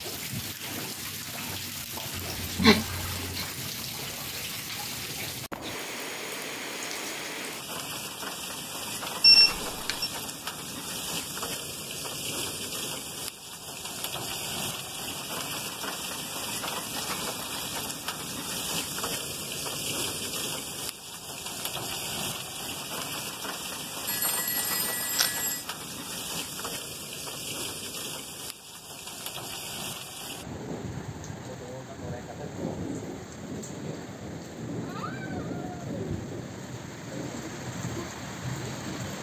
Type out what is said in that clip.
(no speech)